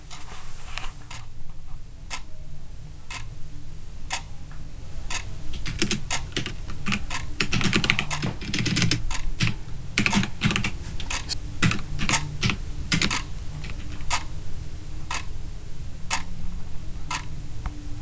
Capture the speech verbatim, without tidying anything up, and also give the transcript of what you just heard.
(no speech)